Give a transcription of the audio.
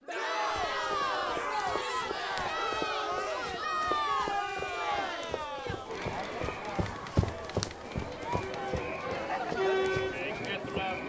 (no speech)